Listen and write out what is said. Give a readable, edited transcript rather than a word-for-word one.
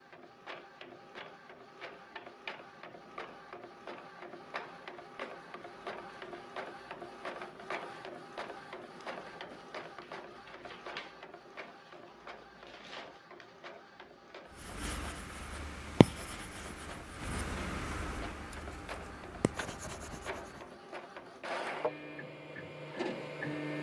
(no speech)